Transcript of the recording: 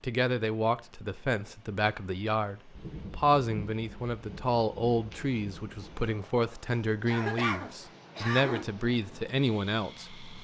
Together they walked to the fence at the back of the yard, pausing beneath one of the tall old trees which was putting forth tender green leaves, never to breathe to anyone else,